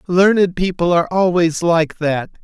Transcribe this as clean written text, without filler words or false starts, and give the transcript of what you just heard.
Learned people are always like that.